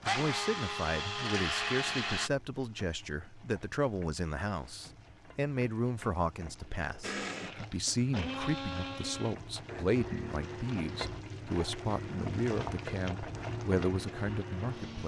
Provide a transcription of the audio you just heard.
The boy signified with a scarcely perceptible gesture that the trouble was in the house, and made room for Hawkins to pass. Could be seen creeping up the slopes, laden like beeves, to a spot in the rear of the camp where there was a kind of marketplace.